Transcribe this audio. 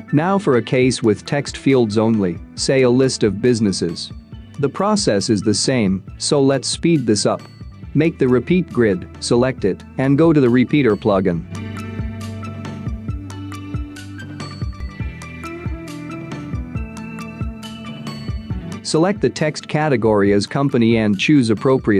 Now for a case with text fields only, say a list of businesses. The process is the same, so let's speed this up. Make the repeat grid, select it, and go to the repeater plugin. Select the text category as company and choose appropriate